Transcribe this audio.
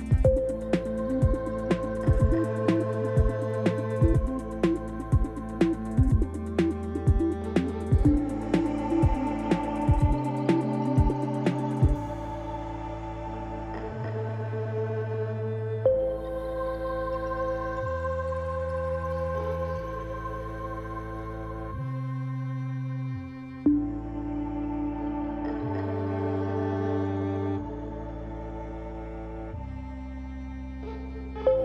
(no speech)